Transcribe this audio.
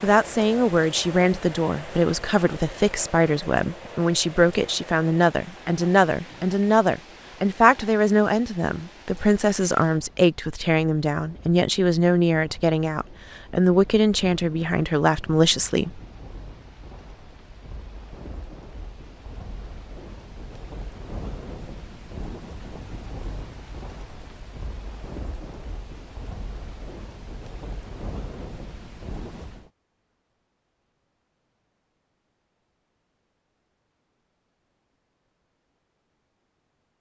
Without saying a word, she ran to the door, but it was covered with a thick spider's web, and when she broke it she found another, and another, and another. In fact, there was no end to them. The Princess's arms ached with tearing them down, and yet she was no nearer to getting out, and the wicked enchanter behind her laughed maliciously.